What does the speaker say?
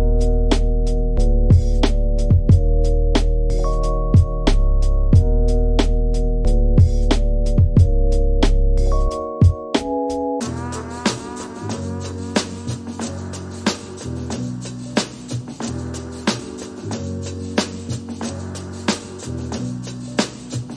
(no speech)